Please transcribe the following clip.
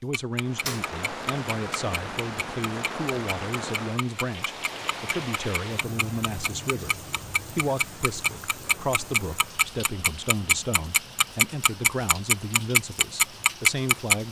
He was arranged neatly, and by its side flowed the clear, cool waters of Young's Branch, a tributary of the Little Manassas River. He walked briskly, crossed the brook, stepping from stone to stone, and entered the grounds of the Invincibles. The same flag